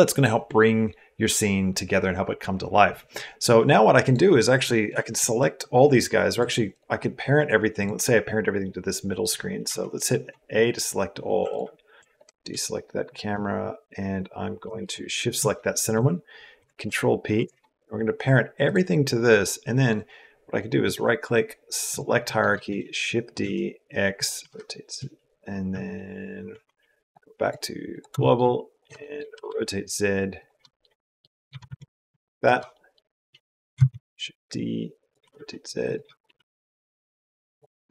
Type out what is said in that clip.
That's going to help bring your scene together and help it come to life. So now what I can do is actually, I can select all these guys, or actually I could parent everything. Let's say I parent everything to this middle screen. So let's hit A to select all, deselect that camera, and I'm going to shift select that center one, Control P. We're going to parent everything to this, and then what I can do is right click, select hierarchy, Shift D, X, rotates it, and then go back to global and rotate Z. That, Shift D, rotate Z,